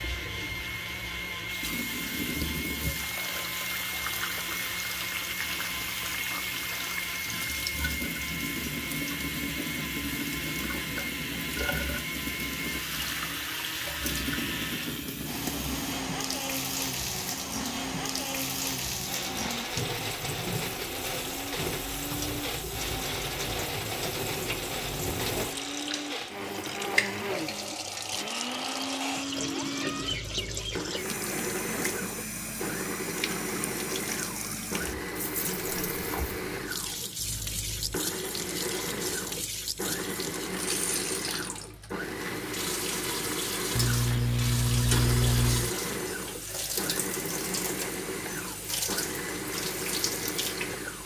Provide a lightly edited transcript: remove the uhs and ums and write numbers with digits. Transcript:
(no speech)